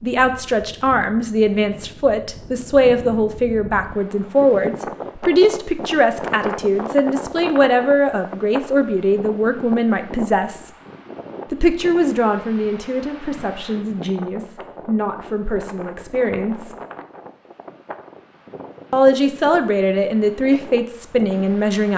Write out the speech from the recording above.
The outstretched arms, the advanced foot, the sway of the whole figure backwards and forwards, produced picturesque attitudes and displayed whatever of grace or beauty the workwoman might possess. The picture was drawn from the intuitive perceptions of genius, not from personal experience. Astrology celebrated it in the 3 fates spinning and measuring